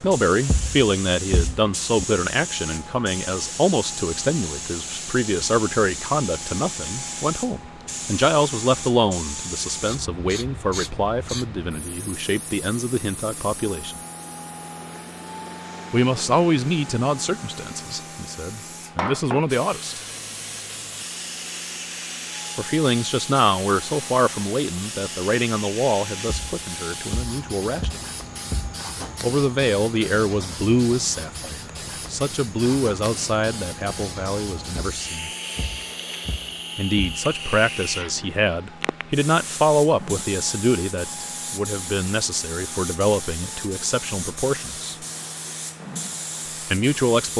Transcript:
Melberry, feeling that he had done so good an action and coming as almost to extenuate his previous arbitrary conduct to nothing, went home, and Giles was left alone to the suspense of waiting for a reply from the divinity who shaped the ends of the Hintok population. "We must always meet in odd circumstances," he said, "and this is one of the oddest." Her feelings just now were so far from latent that the writing on the wall had thus quickened her to an unusual rashness. Over the vale the air was blue as sapphire, such a blue as outside that Apple Valley was never seen. Indeed, such practice as he did not follow up with the assiduity that would have been necessary for developing it to exceptional proportions. In mutual explanation,